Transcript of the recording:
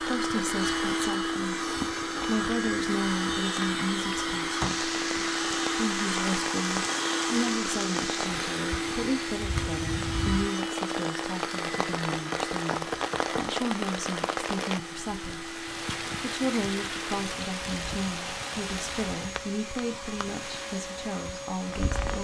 First he says quite softly, "My brothers know it is not easy to do so." Then he whispering, "He never said much to each other, but we fit it together, and knew what sister was talking to didn't understand. At Shoreham snacks they came for supper. The children looked across the deck on the channel, played his fiddle, and he played pretty much as he chose, all against the